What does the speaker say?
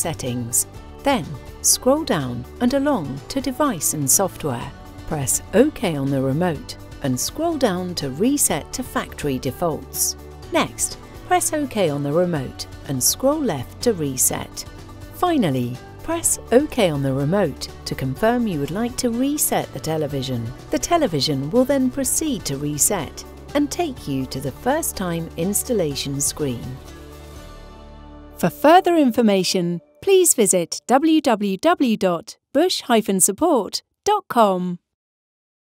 Settings. Then scroll down and along to Device and Software. Press OK on the remote and scroll down to Reset to Factory Defaults. Next, press OK on the remote and scroll left to reset. Finally, press OK on the remote to confirm you would like to reset the television. The television will then proceed to reset and take you to the first time installation screen. For further information, please visit www.bush-support.com.